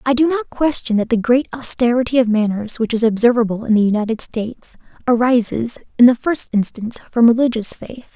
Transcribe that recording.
I do not question that the great austerity of manners which is observable in the United States arises, in the first instance, from religious faith.